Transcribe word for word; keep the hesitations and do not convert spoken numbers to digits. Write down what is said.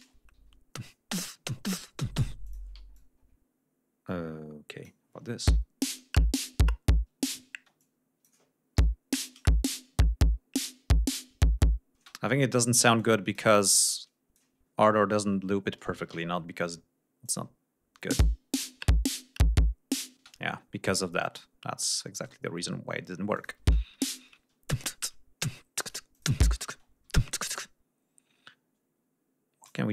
Okay, about this. I think it doesn't sound good because Ardour doesn't loop it perfectly, not because it's not good. Yeah, because of that. That's exactly the reason why it didn't work.